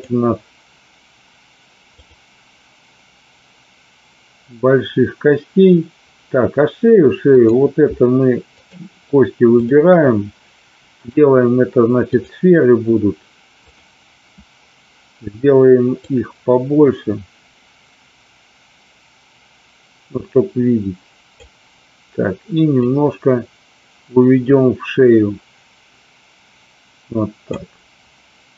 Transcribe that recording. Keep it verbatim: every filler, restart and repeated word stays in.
больших костей. Так, а шею, шею, вот это мы кости выбираем. Делаем это, значит, сферы будут. Сделаем их побольше. Вот, чтобы видеть. Так, и немножко уведем в шею. Вот так.